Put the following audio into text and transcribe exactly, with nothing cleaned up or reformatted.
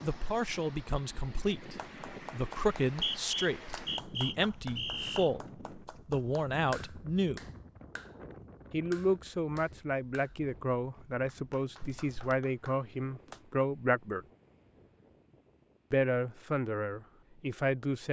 The partial becomes complete, the crooked straight, the empty full, the worn out new. He looks so much like Blacky the Crow that I suppose this is why they call him Crow Blackbird. Better Thunderer, if I do say